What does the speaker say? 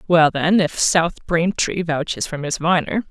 Well then, if South Braintree vouches for Miss Viner,